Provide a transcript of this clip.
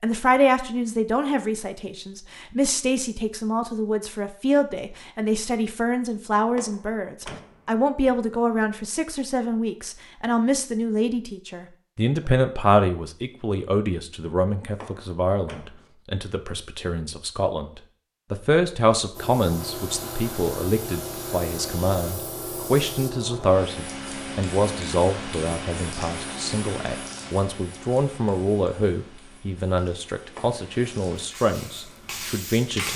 And the Friday afternoons they don't have recitations, Miss Stacy takes them all to the woods for a field day, and they study ferns and flowers and birds. I won't be able to go around for 6 or 7 weeks, and I'll miss the new lady teacher. The Independent Party was equally odious to the Roman Catholics of Ireland and to the Presbyterians of Scotland. The first House of Commons, which the people elected by his command, questioned his authority and was dissolved without having passed a single act. Once withdrawn from a ruler who, even under strict constitutional restraints, should venture to